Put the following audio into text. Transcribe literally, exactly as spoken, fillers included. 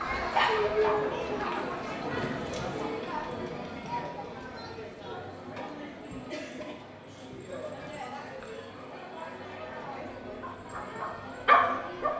(no speech)